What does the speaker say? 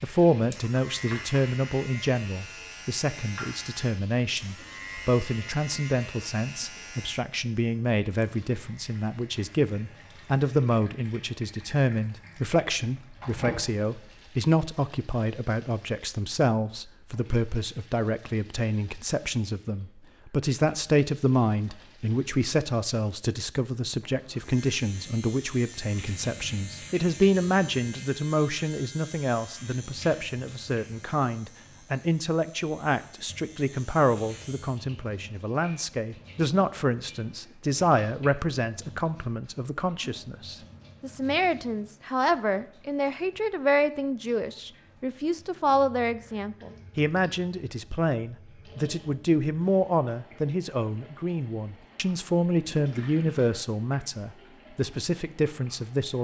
The former denotes the determinable in general, the second its determination, both in a transcendental sense, abstraction being made of every difference in that which is given, and of the mode in which it is determined. Reflection, reflexio, is not occupied about objects themselves for the purpose of directly obtaining conceptions of them, but is that state of the mind in which we set ourselves to discover the subjective conditions under which we obtain conceptions. It has been imagined that emotion is nothing else than a perception of a certain kind, an intellectual act strictly comparable to the contemplation of a landscape. Does not, for instance, desire represent a complement of the consciousness? The Samaritans, however, in their hatred of everything Jewish, refused to follow their example. He imagined, it is plain, that it would do him more honour than his own green one. Formerly termed the universal matter, the specific difference of this